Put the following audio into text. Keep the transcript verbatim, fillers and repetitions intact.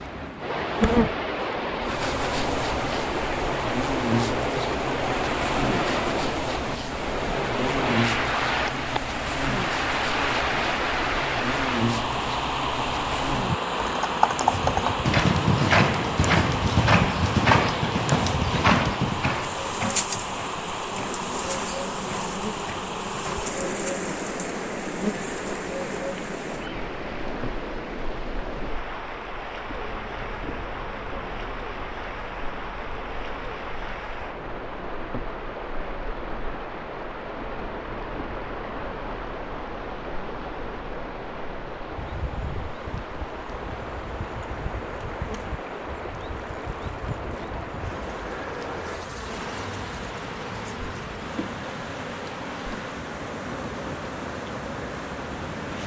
(no speech)